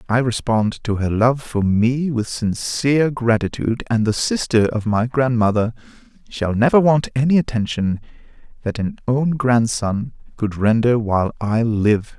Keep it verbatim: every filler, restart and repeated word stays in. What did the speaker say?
I respond to her love for me with sincere gratitude, and the sister of my grandmother shall never want any attention that an own grandson could render while I live.